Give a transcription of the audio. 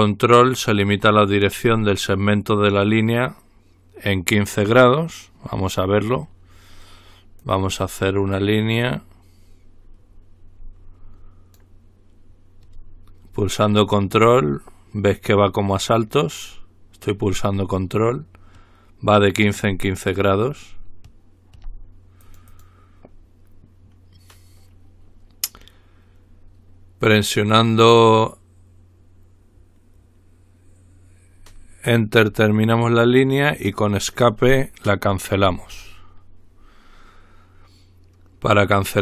Control se limita a la dirección del segmento de la línea en 15 grados. Vamos a verlo. Vamos a hacer una línea. Pulsando control, ves que va como a saltos. Estoy pulsando control. Va de 15 en 15 grados. Presionando Enter terminamos la línea y con escape la cancelamos. Para cancelar